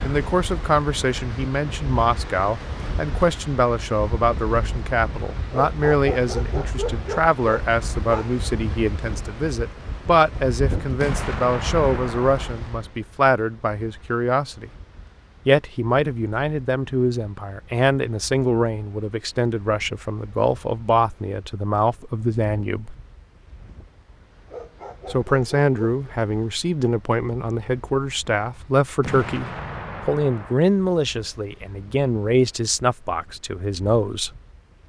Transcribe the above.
In the course of conversation, he mentioned Moscow and questioned Balashov about the Russian capital, not merely as an interested traveler asks about a new city he intends to visit, but as if convinced that Balashov, as a Russian, must be flattered by his curiosity. Yet he might have united them to his empire, and in a single reign would have extended Russia from the Gulf of Bothnia to the mouth of the Danube. So Prince Andrew, having received an appointment on the headquarters staff, left for Turkey. Napoleon grinned maliciously and again raised his snuff-box to his nose.